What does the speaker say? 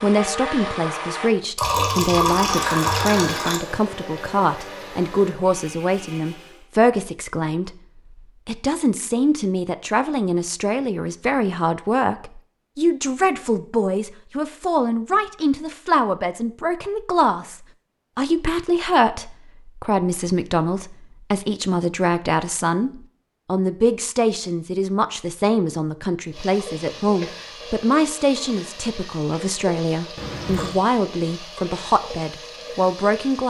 When their stopping place was reached, and they alighted from the train to find a comfortable cart and good horses awaiting them, Fergus exclaimed, "It doesn't seem to me that travelling in Australia is very hard work." "You dreadful boys, you have fallen right into the flower beds and broken the glass. Are you badly hurt?" cried Mrs. MacDonald, as each mother dragged out a son. "On the big stations it is much the same as on the country places at home, but my station is typical of Australia, and wildly from the hotbed, while broken glass